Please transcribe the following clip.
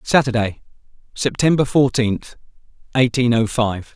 Saturday, September 14th, 1805.